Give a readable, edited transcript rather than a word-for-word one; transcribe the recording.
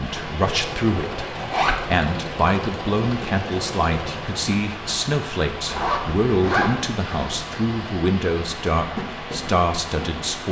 rushed through it, and by the blown candle's light he could see snowflakes whirled into the house through the window's dark, star-studded sward.